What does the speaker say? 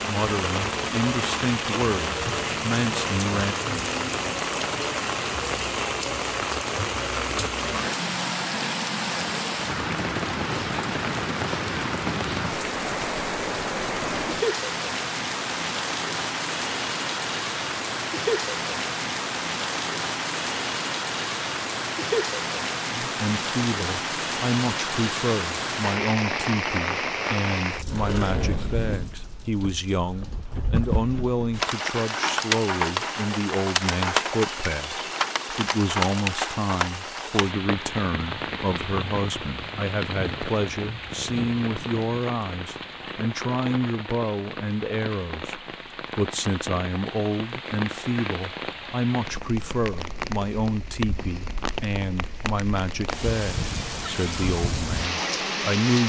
muttering indistinct words, Manson rapping. And fever, I much prefer my own teepee and my magic bags. He was young and unwilling to trudge slowly in the old man's footpath. It was almost time for the return of her husband. I have had pleasure seeing with your eyes and trying your bow and arrows, but since I am old and feeble, I much prefer my own teepee and my magic bag, said the old man. I knew